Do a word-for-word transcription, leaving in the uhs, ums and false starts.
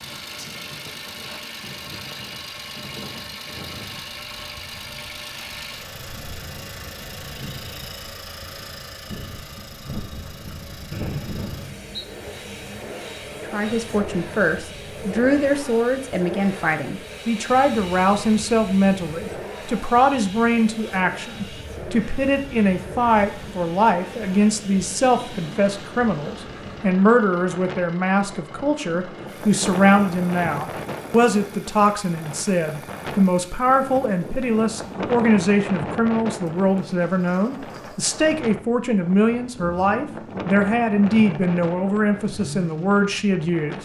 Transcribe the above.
Tried his fortune first, drew their swords, and began fighting. He tried to rouse himself mentally, to prod his brain to action, to pit it in a fight for life against these self-confessed criminals and murderers with their mask of culture who surrounded him now. Was it the Toxin had said, the most powerful and pitiless organization of criminals the world has ever known? The stake a fortune of millions, her life? There had indeed been no overemphasis in the words she had used.